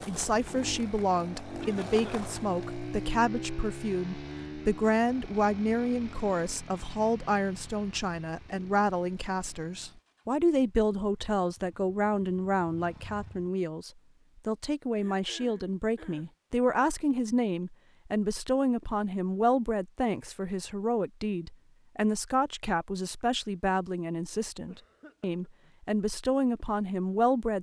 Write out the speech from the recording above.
In Cypher she belonged, in the bacon smoke, the cabbage perfume, the grand Wagnerian chorus of hulled ironstone china and rattling casters. Why do they build hotels that go round and round like Catherine wheels? They'll take away my shield and break me. They were asking his name, and bestowing upon him well-bred thanks for his heroic deed, and the Scotch cap was especially babbling and insistent. And bestowing upon him well-bred